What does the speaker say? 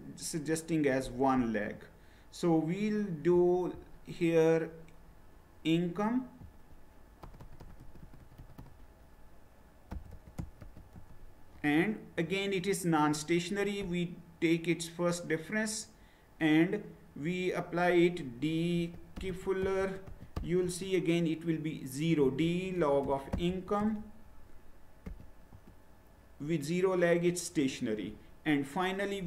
suggesting as one leg. So we'll do here income, and again it is non-stationary. We take its first difference and we apply it D Kefauver. You'll see again it will be 0. D log of income with 0 leg, it's stationary. And finally